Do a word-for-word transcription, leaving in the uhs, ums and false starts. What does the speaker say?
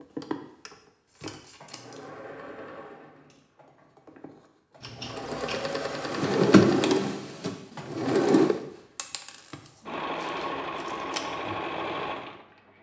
(no speech)